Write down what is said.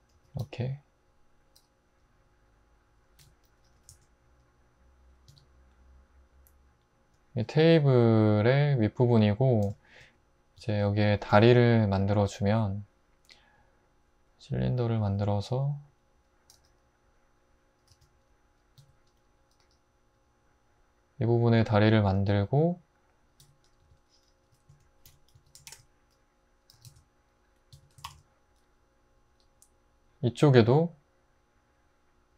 오케이. 이 테이블의 윗부분이고, 이제 여기에 다리를 만들어 주면 실린더를 만들어서 이 부분에 다리를 만들고, 이쪽에도